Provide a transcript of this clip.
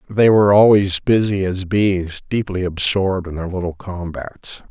They were always busy as bees, deeply absorbed in their little combats.